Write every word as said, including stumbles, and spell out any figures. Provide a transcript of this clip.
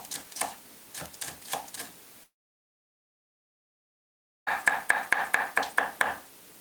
(no speech)